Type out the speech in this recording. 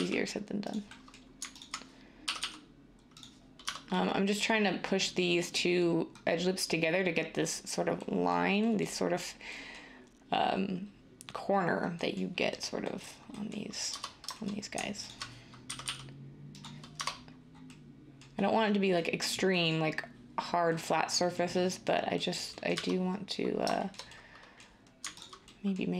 easier said than done. I'm just trying to push these two edge loops together to get this sort of line, this sort of corner that you get sort of on these guys. I don't want it to be like extreme, like hard flat surfaces, but I do want to maybe make